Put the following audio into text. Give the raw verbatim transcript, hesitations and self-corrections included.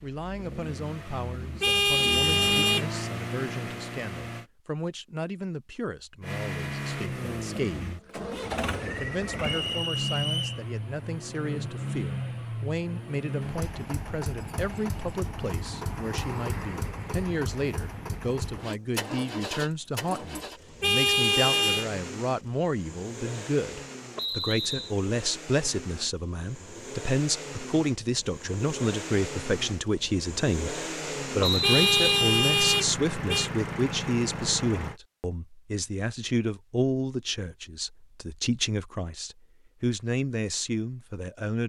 relying upon his own powers and upon a woman's weakness and aversion to scandal, from which not even the purest may always escape unscathed. Convinced by her former silence that he had nothing serious to fear, Wayne made it a point to be present at every public place where she might be. Ten years later, the ghost of my good deed returns to haunt me, and makes me doubt whether I have wrought more evil than good. The greater or less blessedness of a man depends, according to this doctrine, not on the degree of perfection to which he is attained, but on the greater or less swiftness with which he is pursuing it. Um, is the attitude of all the churches to the teaching of Christ, whose name they assume for their own